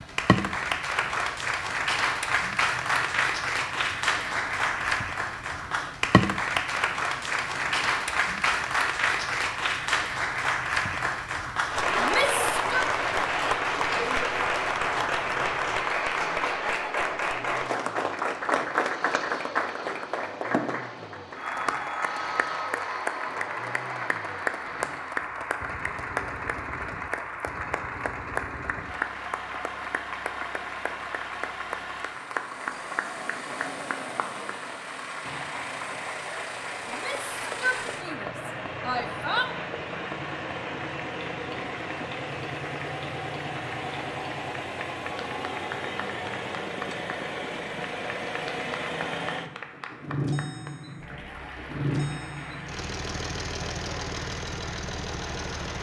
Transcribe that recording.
(no speech)